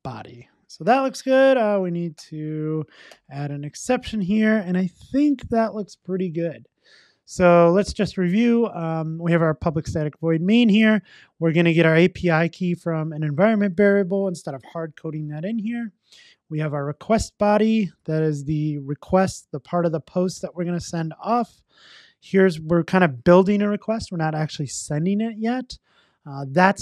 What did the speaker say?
body. So that looks good. We need to add an exception here, and I think that looks pretty good. So let's just review. We have our public static void main here. We're going to get our API key from an environment variable instead of hard coding that in here. We have our request body. That is the request, the part of the post that we're going to send off. We're kind of building a request. We're not actually sending it yet. That's